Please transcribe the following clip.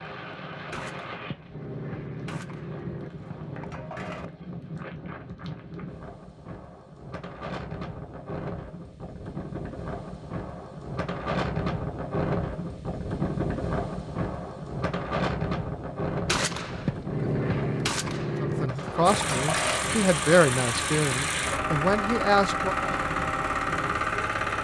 He had very nice feelings, and when he asked what